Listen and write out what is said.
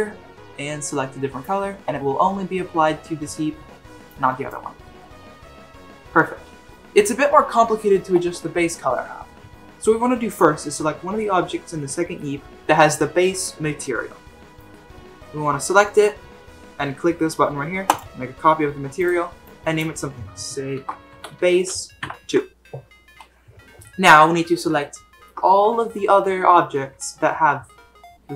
and select a different color, and it will only be applied to this heap, not the other one. Perfect. It's a bit more complicated to adjust the base color now. So what we want to do first is select one of the objects in the second heap that has the base material. We want to select it and click this button right here, make a copy of the material, and name it something else. Say base 2. Now we need to select all of the other objects that have